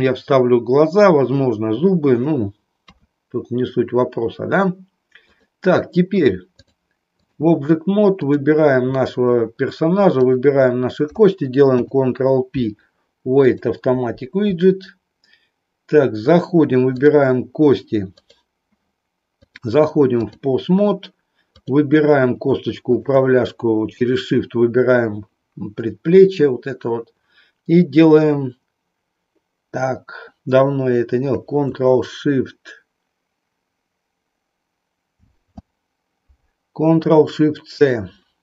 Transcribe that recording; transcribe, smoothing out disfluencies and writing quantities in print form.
Я вставлю глаза, возможно, зубы. Ну, тут не суть вопроса, да? Так, теперь в Object Mode выбираем нашего персонажа, выбираем наши кости, делаем Ctrl-P, Weight Automatic Widget. Так, заходим, выбираем кости. Заходим в Pose Mode, выбираем косточку, управляшку, через Shift выбираем предплечье, вот это вот. И делаем, так, давно я это не делал, Ctrl-Shift-C.